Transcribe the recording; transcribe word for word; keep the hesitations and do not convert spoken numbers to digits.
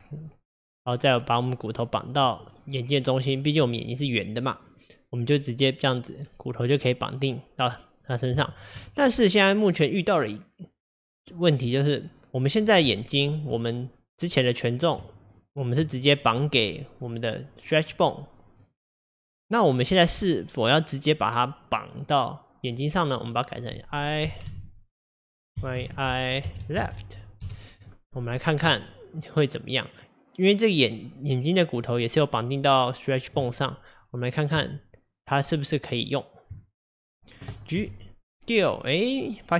然后再把我们骨头绑到眼睛的中心，毕竟我们眼睛是圆的嘛，我们就直接这样子，骨头就可以绑定到他身上。但是现在目前遇到了问题，就是我们现在眼睛，我们之前的权重，我们是直接绑给我们的 stretch bone。那我们现在是否要直接把它绑到眼睛上呢？我们把它改成 eye right eye left， 我们来看看会怎么样。因为这个眼眼睛的骨头也是有绑定到 stretch bone 上，我们来看看它是不是可以用。G still 哎，发